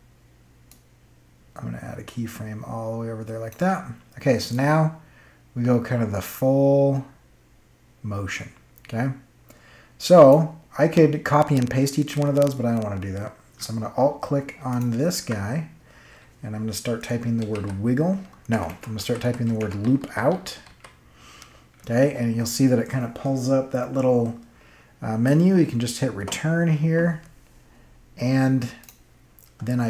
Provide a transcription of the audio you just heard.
I'm going to add a keyframe all the way over there like that. Okay, so now we go kind of the full motion. Okay, so I could copy and paste each one of those, but I don't want to do that. So I'm going to alt-click on this guy, and I'm going to start typing the word wiggle. No, I'm going to start typing the word loop out. Okay, and you'll see that it kind of pulls up that little menu. You can just hit return here, and then I